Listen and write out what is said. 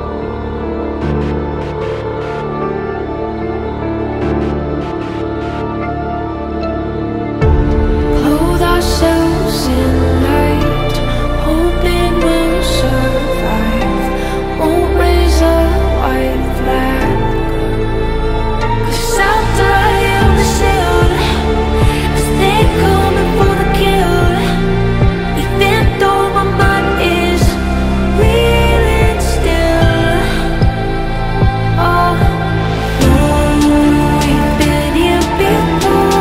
(no speech)